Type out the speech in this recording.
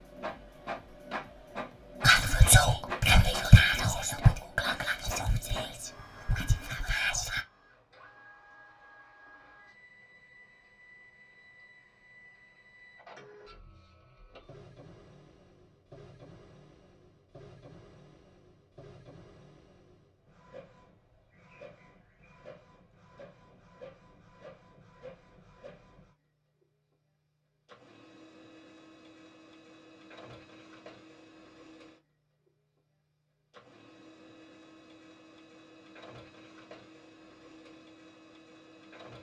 (no speech)